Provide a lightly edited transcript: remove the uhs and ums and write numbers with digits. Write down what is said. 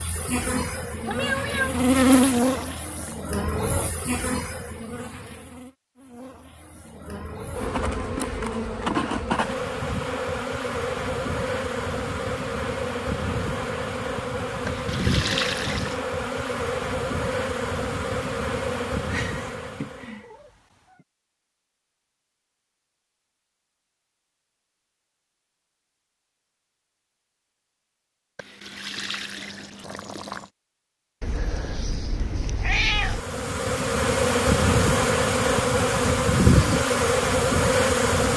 (no speech)